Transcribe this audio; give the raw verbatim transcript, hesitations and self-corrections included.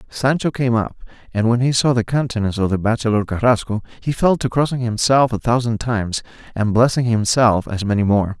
Sancho came up, and when he saw the countenance of the bachelor Carrasco, he fell to crossing himself a thousand times, and blessing himself as many more.